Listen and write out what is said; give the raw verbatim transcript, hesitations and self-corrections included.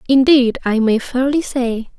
Indeed, I may fairly say